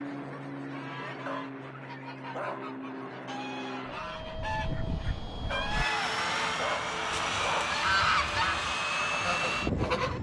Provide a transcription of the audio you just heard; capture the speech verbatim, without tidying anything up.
(no speech)